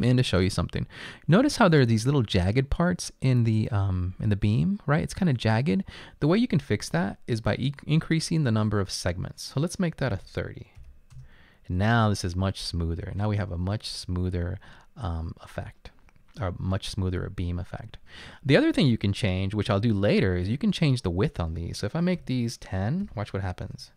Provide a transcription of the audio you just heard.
in to show you something. Notice how there are these little jagged parts in the beam, right? It's kind of jagged. The way you can fix that is by increasing the number of segments. So let's make that a 30. And now this is much smoother. Now we have a much smoother effect, or much smoother beam effect. The other thing you can change, which I'll do later, is you can change the width on these. So if I make these 10, watch what happens.